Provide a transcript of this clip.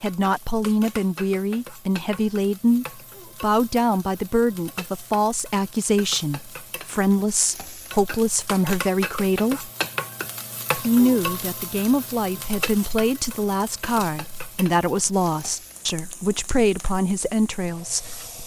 Had not Paulina been weary and heavy-laden, bowed down by the burden of a false accusation, friendless, hopeless from her very cradle? He knew that the game of life had been played to the last card, and that it was lost, which preyed upon his entrails.